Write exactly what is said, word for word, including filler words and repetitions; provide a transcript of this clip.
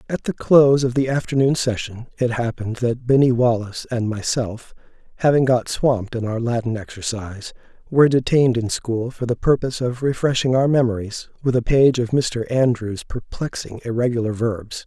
At the close of the afternoon session, it happened that Binny Wallace and myself, having got swamped in our Latin exercise, were detained in school for the purpose of refreshing our memories with a page of Mister Andrews' perplexing irregular verbs.